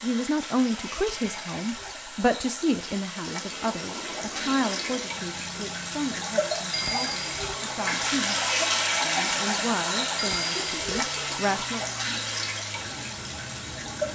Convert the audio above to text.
He was not only to quit his home, but to see it in the hands of others, a trial of fortitude which stronger headed Mr. Walton assigned to him, and was, generally speaking, rational.